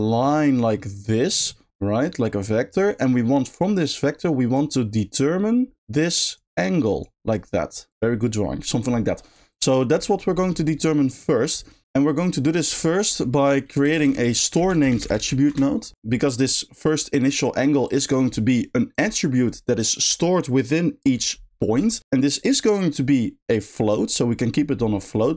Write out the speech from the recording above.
line like this, right? Like a vector. And we want from this vector, we want to determine this angle like that. Very good drawing, something like that. So that's what we're going to determine first. And we're going to do this first by creating a store named attribute node, because this first initial angle is going to be an attribute that is stored within each point. And this is going to be a float, so we can keep it on a float.